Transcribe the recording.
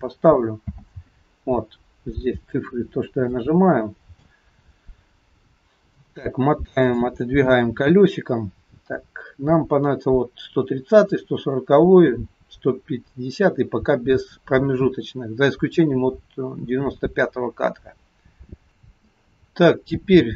поставлю. Вот здесь цифры, то, что я нажимаю. Так, мотаем, отодвигаем колесиком. Так, нам понадобится вот 130, 140, 150, пока без промежуточных, за исключением вот 95-го кадра. Так, теперь